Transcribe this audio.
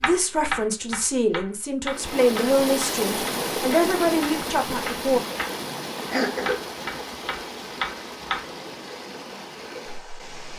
This reference to the ceiling seemed to explain the whole mystery, and everybody looked up at the corner.